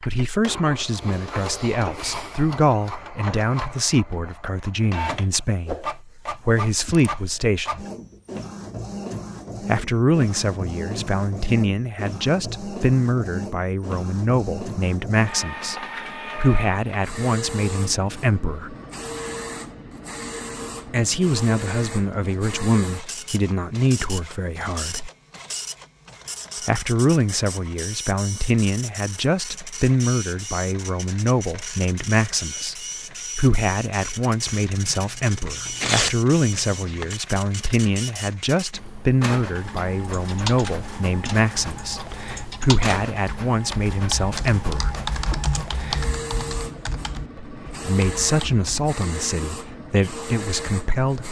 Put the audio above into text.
But he first marched his men across the Alps, through Gaul, and down to the seaport of Carthagena in Spain, where his fleet was stationed. After ruling several years, Valentinian had just been murdered by a Roman noble named Maximus, who had at once made himself emperor. As he was now the husband of a rich woman, he did not need to work very hard. After ruling several years, Valentinian had just been murdered by a Roman noble named Maximus, who had at once made himself emperor. After ruling several years, Valentinian had just been murdered by a Roman noble named Maximus, who had at once made himself emperor, and made such an assault on the city that it was compelled